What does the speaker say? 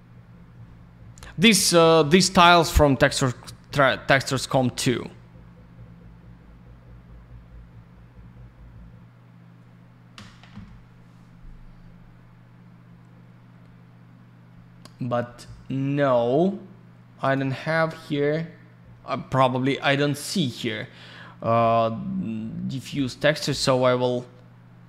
These tiles from Textures come too. But no, I don't have here. Probably I don't see here diffuse texture, so I will